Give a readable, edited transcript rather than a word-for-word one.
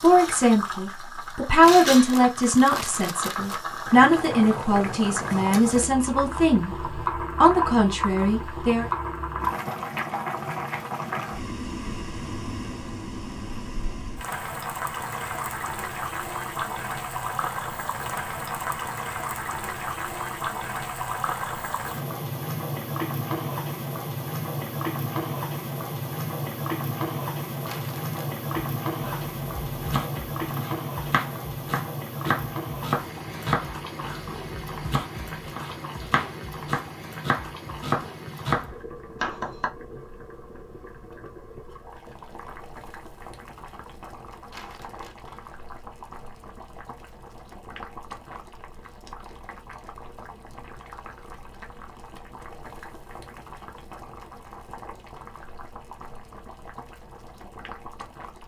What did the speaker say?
For example, the power of intellect is not sensible. None of the inner qualities of man is a sensible thing. On the contrary, they are